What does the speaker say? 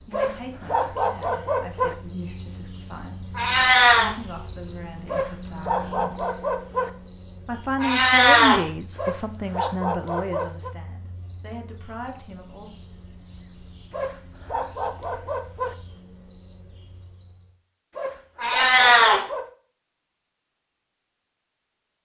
They take that and I said yes to this defiance, walking off the veranda into the flower garden. My finding of pardon deeds was something which none but lawyers understand. They had deprived him of all